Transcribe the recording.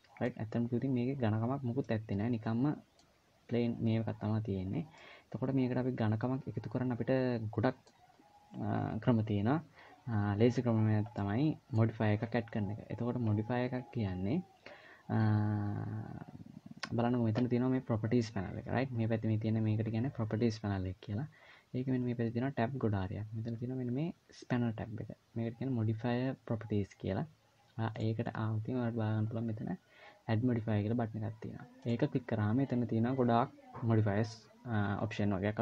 right ඇත්තටම කිව්වොත් මේකේ ඝනකමක් මොකුත් ඇත්තේ නැහැ නිකම්ම ප්ලේන් මේක තමයි තියෙන්නේ එතකොට මේකට අපි ඝනකමක් එකතු කරන්න අපිට ගොඩක් ක්‍රම තියෙනවා ලේසි ක්‍රමය තමයි මොඩිෆයර් එකක් ඇඩ් කරන එක එතකොට මොඩිෆයර් එකක් කියන්නේ බලන්න මෙතන තියෙනවා මේ properties panel එක right මේ පැත්තේ මේ තියෙන මේකට කියන්නේ properties panel එක කියලා ඒක මෙන්න මේ පැත්තේ තියෙනවා tab ගොඩාරියක් මෙතන තියෙනවා මෙන්න මේ spanner tab එක මේකට කියන්නේ modifier properties කියලා ඒකට ආවොත් ඔයාලට බලන්න පුළුවන් මෙතන add modifier කියලා බටන් එකක් තියෙනවා ඒක ක්ලික් කරාම එතන තියෙනවා ගොඩාක් modifiers option වගේක්